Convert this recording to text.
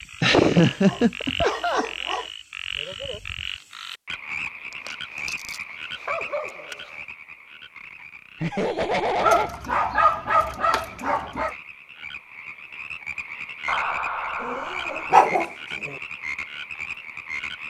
(no speech)